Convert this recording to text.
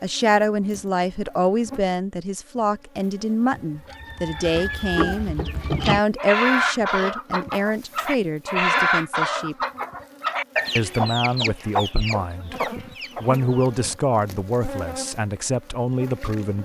A shadow in his life had always been that his flock ended in mutton, that a day came and found every shepherd an errant traitor to his defenseless sheep. Is the man with the open mind, one who will discard the worthless and accept only the proven